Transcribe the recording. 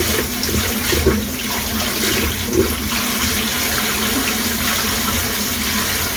(no speech)